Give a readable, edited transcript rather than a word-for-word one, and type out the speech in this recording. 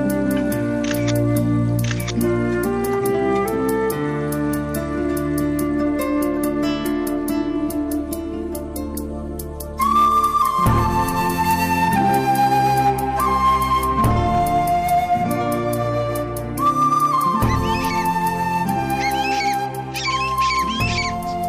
(no speech)